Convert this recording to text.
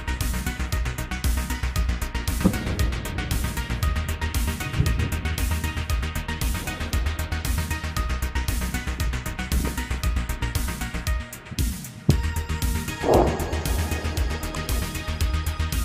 (no speech)